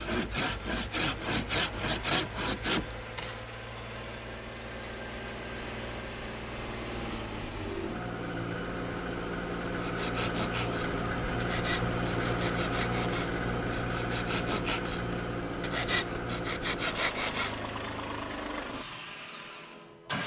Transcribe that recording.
(no speech)